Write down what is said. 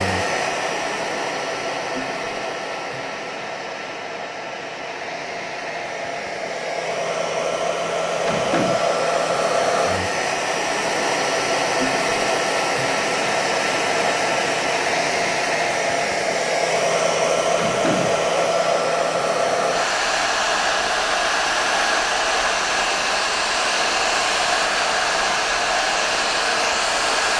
(no speech)